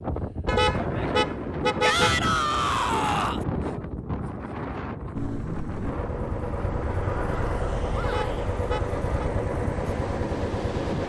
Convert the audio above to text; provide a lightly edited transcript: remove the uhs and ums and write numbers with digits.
Get off!